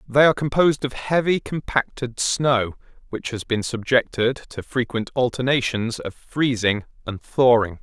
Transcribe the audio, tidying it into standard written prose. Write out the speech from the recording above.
They are composed of heavy compacted snow, which has been subjected to frequent alternations of freezing and thawing.